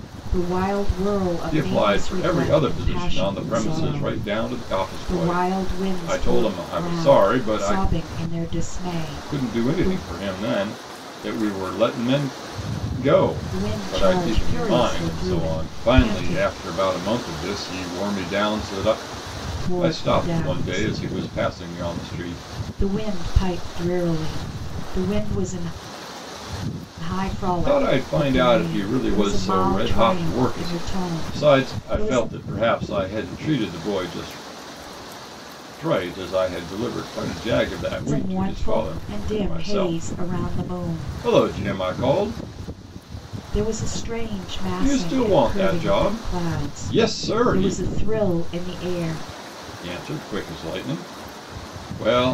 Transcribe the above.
The wild whirl of he applied for every other position on the premises, right down to the office boy. I told him I was sorry, but I couldn't do anything for him then, that we were letting men go, but I'd keep him in mind, and so on. Finally, after about a month of this, he wore me down so that I stopped him one day as he was passing me on the street. The wind piped drearily. The wind was in high frolic. I thought I'd find out if he really was so red-hot to work as Besides, I felt that perhaps I hadn't treated the boy just right, as I had delivered quite a jag of that wheat to his father and dim haze around the moon. Hello, Jim, I called. There was a strange massing. Do you still want that job? Clouds. Yes, sir. There was a thrill in the air. He answered, quick as lightning. Well,